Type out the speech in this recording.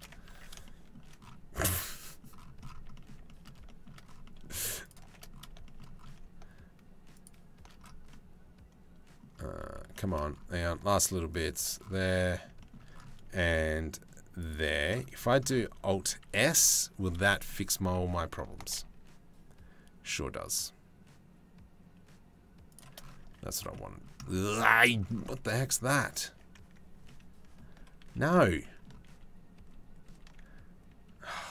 Come on, hang on, last little bits. There and there. If I do Alt S, will that fix all my problems? Sure does. That's what I wanted. What the heck's that? No.